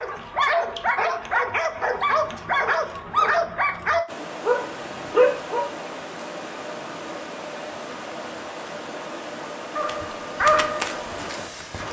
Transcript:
(no speech)